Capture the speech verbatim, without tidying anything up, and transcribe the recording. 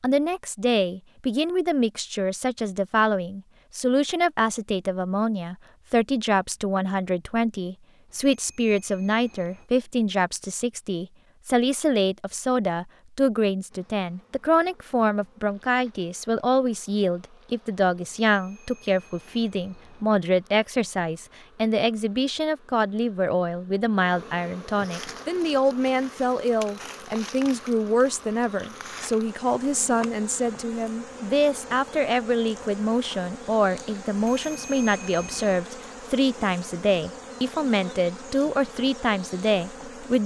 On the next day, begin with a mixture such as the following: solution of acetate of ammonia, thirty drops to one hundred twenty, sweet spirits of nitre, fifteen drops to sixty, salicylate of soda, two grains to ten. The chronic form of bronchitis will always yield, if the dog is young, to careful feeding, moderate exercise, and the exhibition of cod liver oil with a mild iron tonic. Then the old man fell ill, and things grew worse than ever. So he called his son and said to him, "This after every liquid motion, or, if the motions may not be observed, three times a day, be fomented two or three times a day, with